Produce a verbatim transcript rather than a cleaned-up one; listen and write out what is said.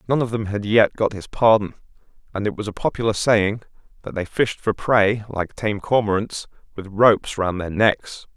None of them had yet got his pardon, and it was a popular saying that they fished for prey like tame cormorants with ropes round their necks.